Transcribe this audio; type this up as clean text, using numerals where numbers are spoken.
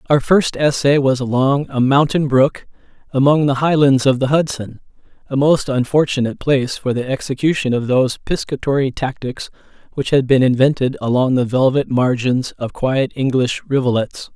Our first essay was along a mountain brook among the highlands of the Hudson, a most unfortunate place for the execution of those piscatory tactics which had been invented along the velvet margins of quiet English rivulets.